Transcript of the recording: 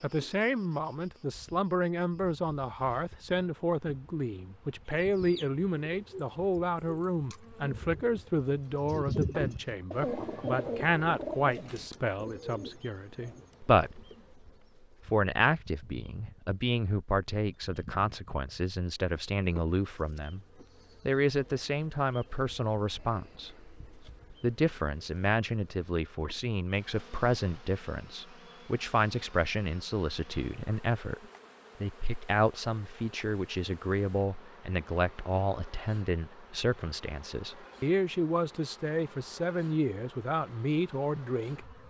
At the same moment the slumbering embers on the hearth send forth a gleam which palely illuminates the whole outer room, and flickers through the door of the bedchamber, but cannot quite dispel its obscurity. But for an active being, a being who partakes of the consequences instead of standing aloof from them, there is at the same time a personal response. The difference imaginatively foreseen makes a present difference, which finds expression in solicitude and effort. They pick out some feature which is agreeable and neglect all attendant circumstances. Here she was to stay for 7 years without meat or drink,